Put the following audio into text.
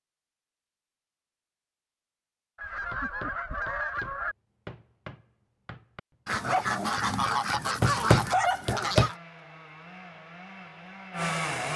(no speech)